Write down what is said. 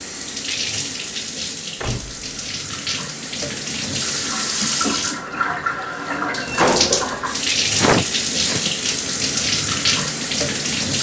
(no speech)